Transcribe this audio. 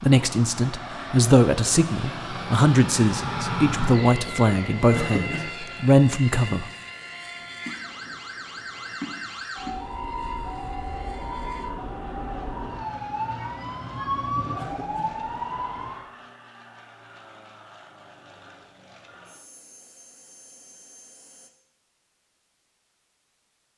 The next instant, as though at a signal, 100 citizens, each with a white flag in both hands, ran from cover.